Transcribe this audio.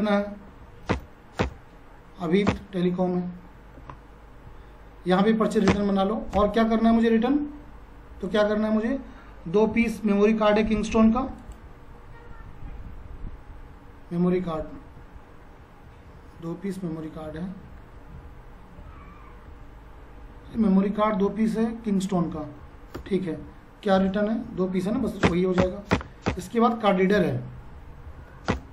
अभी टेलीकॉम है, यहाँ पे परचेज रिटर्न बना लो। और क्या करना है मुझे रिटर्न, तो क्या करना है मुझे 2 पीस मेमोरी कार्ड है किंगस्टोन का, memory card 2 piece memory card है, मेमोरी कार्ड 2 पीस है किंगस्टोन का, ठीक है। क्या रिटर्न है 2 पीस है ना, बस वही हो जाएगा। इसके बाद कार्ड रीडर है,